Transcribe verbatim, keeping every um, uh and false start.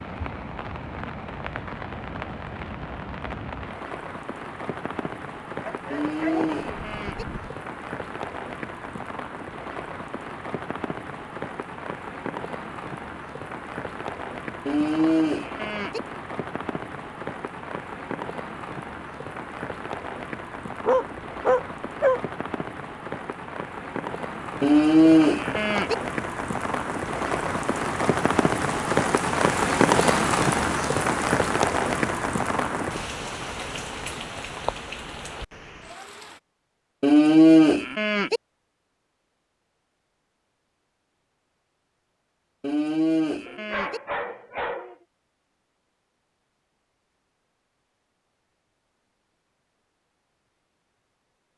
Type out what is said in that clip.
(no speech)